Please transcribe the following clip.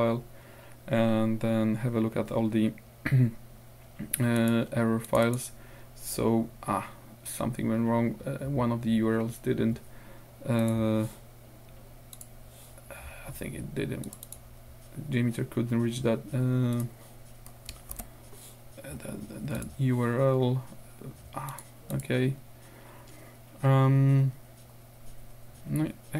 file and then have a look at all the error files. So something went wrong. One of the URLs didn't. I think it didn't. JMeter couldn't reach that that URL. Okay. No,